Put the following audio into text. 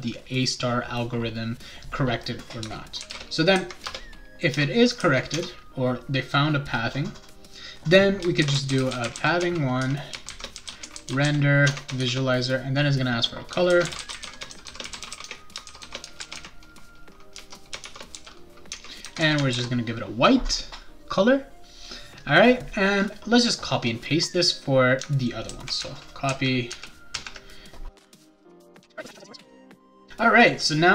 the A* algorithm corrected or not. So then if it is corrected, or they found a pathing, then we could just do a pathing 1 render visualizer, and then it's going to ask for a color. And we're just going to give it a white color. All right, and let's just copy and paste this for the other one. So copy. All right, so now